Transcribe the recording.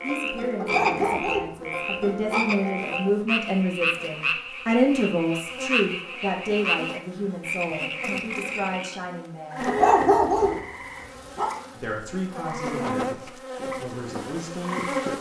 These periods have been designated as movement and resistance. At intervals, truth, that daylight of the human soul, can be described shining there. There are three classes of movement: rivers of wisdom,